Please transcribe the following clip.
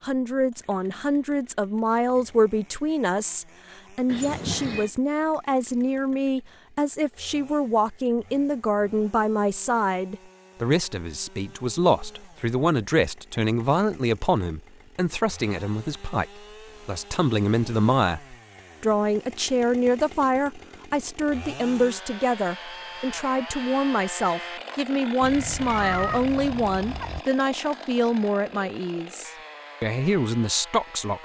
Hundreds on hundreds of miles were between us, and yet she was now as near me as if she were walking in the garden by my side. The rest of his speech was lost through the one addressed turning violently upon him and thrusting at him with his pike, thus tumbling him into the mire. Drawing a chair near the fire, I stirred the embers together and tried to warm myself. Give me one smile, only one, then I shall feel more at my ease. Her heels in the stocks locked